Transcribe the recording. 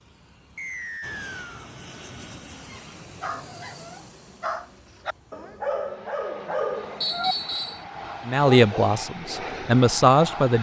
Malea blossoms, and massaged by the